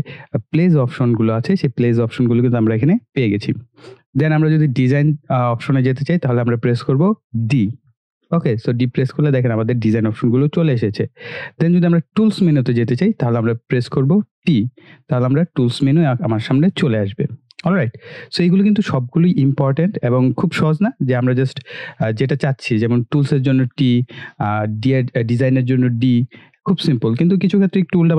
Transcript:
Place অপশনগুলো আছে, সেই প্লেস অপশনগুলো কিন্তু আমরা এখানে পেয়ে গেছি। দেন আমরা যদি ডিজাইন অপশনে যেতে চাই তাহলে আমরা প্রেস করব ডি। ওকে, সো ডি প্রেস করলে দেখেন আমাদের ডিজাইন অপশনগুলো চলে এসেছে। দেন যদি আমরা টুলস মেনুতে যেতে চাই তাহলে আমরা প্রেস করব টি, তাহলে আমরা টুলস মেনু আমার সামনে চলে আসবে। অলরাইট, সো এইগুলো কিন্তু সবগুলোই ইম্পর্টেন্ট এবং খুব সহজ না যে আমরা জাস্ট যেটা চাচ্ছি, যেমন টুলসের জন্য টি, ডিজাইনের জন্য ডি, খুব সিম্পল, কিন্তু কিছু ক্ষেত্রে একটু উল্টা